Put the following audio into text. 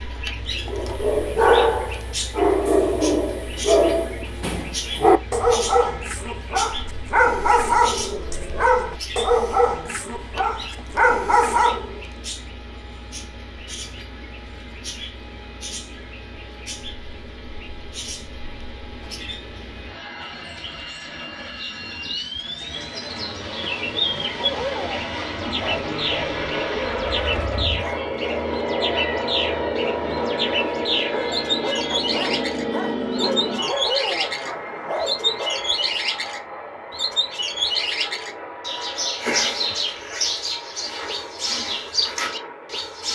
(no speech)